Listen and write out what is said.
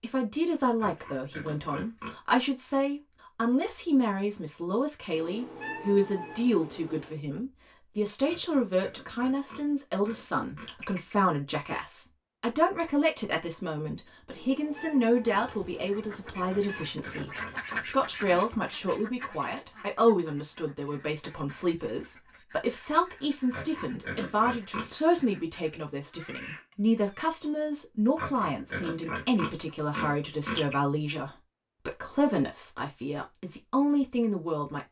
"If I did as I like, though," he went on, "I should say, unless he marries Miss Lois Cayley, who is a deal too good for him, the estate shall revert to Kynaston's eldest son, a confounded jackass. I don't recollect it at this moment, but Higginson no doubt will be able to supply the deficiency. Scotch rails might shortly be quiet. I always understood they were based upon sleepers. But if South Eastern stiffened, advantage would certainly be taken of their stiffening. Neither customers nor clients seemed in any particular hurry to disturb our leisure. But cleverness, I fear, is the only thing in the world my